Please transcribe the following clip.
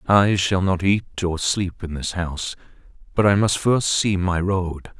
I shall not eat or sleep in this house, but I must first see my road.